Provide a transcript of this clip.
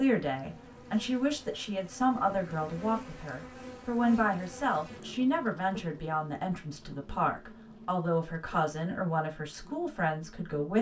clear day, and she wished that she had some other girl to walk with her, for when by herself she never ventured beyond the entrance to the park, although if her cousin or one of her school friends could go with